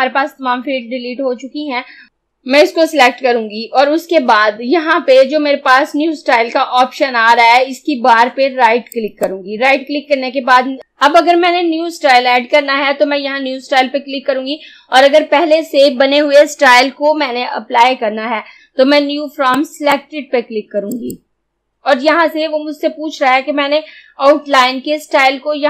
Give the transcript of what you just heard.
हमारे पास तमाम field delete हो चुकी हैं। मैं इसको सिलेक्ट करूंगी और उसके बाद यहाँ पे जो मेरे पास न्यू स्टाइल का ऑप्शन आ रहा है इसकी बार पे राइट क्लिक करूंगी। राइट क्लिक करने के बाद अब अगर मैंने न्यू स्टाइल ऐड करना है तो मैं यहाँ न्यू स्टाइल पे क्लिक करूंगी, और अगर पहले से बने हुए स्टाइल को मैंने अप्लाई करना है तो मैं न्यू फ्रॉम सिलेक्टेड पे क्लिक करूंगी। और यहाँ से वो मुझसे पूछ रहा है कि मैंने आउटलाइन के स्टाइल को